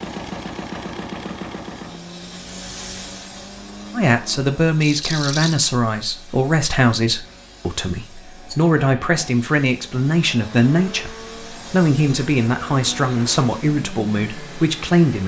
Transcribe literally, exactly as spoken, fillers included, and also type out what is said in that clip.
Ayats are the Burmese caravanserais, or rest houses, or to me, nor had I pressed him for any explanation of their nature, knowing him to be in that high-strung and somewhat irritable mood which claimed him